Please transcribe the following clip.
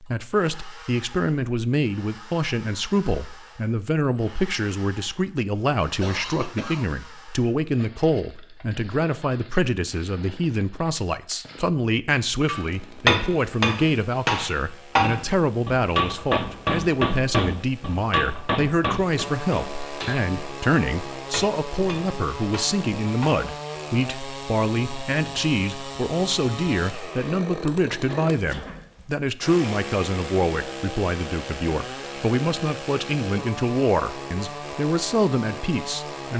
At first, the experiment was made with caution and scruple, and the venerable pictures were discreetly allowed to instruct the ignorant, to awaken the cold, and to gratify the prejudices of the heathen proselytes. Suddenly and swiftly, they poured from the gate of Alcacer, and a terrible battle was fought. As they were passing a deep mire, they heard cries for help, and, turning, saw a poor leper who was sinking in the mud. Wheat, barley, and cheese were all so dear that none but the rich could buy them. "That is true, my cousin of Warwick," replied the Duke of York, "but we must not plunge England into war. They were seldom at peace, and